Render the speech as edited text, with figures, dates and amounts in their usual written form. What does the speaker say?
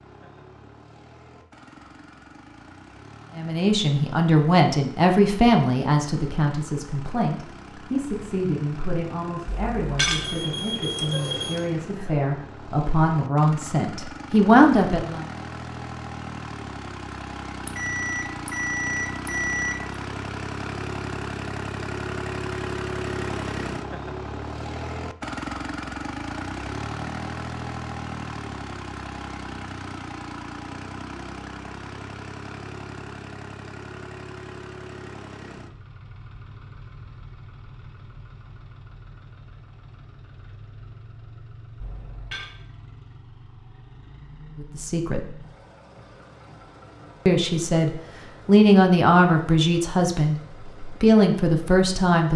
Examination he underwent in every family as to the Countess's complaint, he succeeded in putting almost everyone who took an interest in the mysterious affair upon the wrong scent. He wound up at last. The secret. She said, leaning on the arm of Brigitte's husband, feeling for the first time